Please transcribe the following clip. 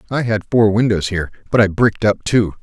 I had 4 windows here, but I bricked up 2.